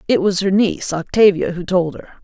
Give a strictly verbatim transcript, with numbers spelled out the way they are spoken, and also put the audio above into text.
It was her niece, Octavia, who told her.